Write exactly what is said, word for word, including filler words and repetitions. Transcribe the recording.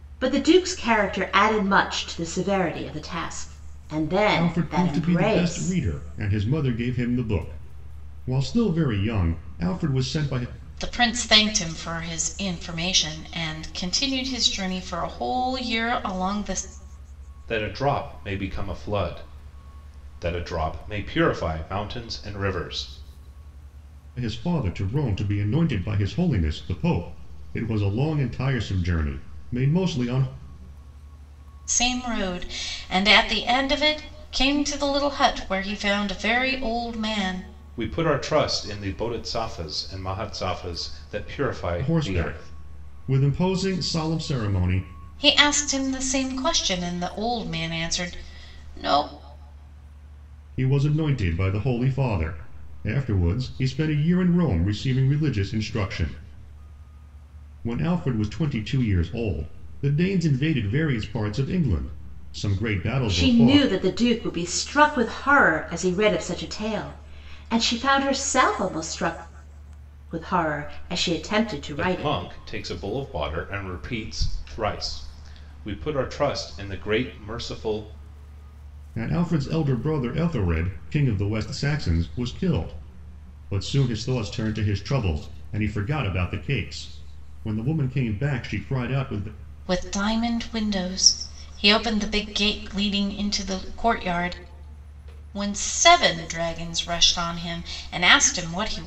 But the Duke's character added much to the severity of the task. And then Alfred that proved embrace. to be the best reader, and his mother gave him the book. While still very young, Alfred was sent by... The prince thanked him for his information and continued his journey for a whole year along this... That a drop may become a flood, that a drop may purify mountains and rivers. His father to Rome to be anointed by His Holiness, the Pope. It was a long and tiresome journey, made mostly on... same road, and at the end of it came to the little hut where he found a very old man. We put our trust in the bodhisattvas and mahasattvas that purify the earth. With imposing, solemn ceremony, he asked him the same question, and the old man answered, "No." He was anointed by the Holy Father. Afterwards, he spent a year in Rome receiving religious instruction. When Alfred was twenty-two years old, the Danes invaded various parts of England. Some great battles were fought. She knew that the Duke would be struck with horror as he read of such a tale, and she found herself almost struck with horror as she attempted to write it. The monk takes a bowl of water and repeats thrice, "We put our trust in the great merciful..." And Alfred's elder brother Ethelred, king of the West Saxons, was killed. But soon his thoughts turned to his troubles, and he forgot about the cakes. When the woman came back, she cried out with... With diamond windows. He opened the big gate leading into the courtyard, when seven dragons rushed on him and asked him what he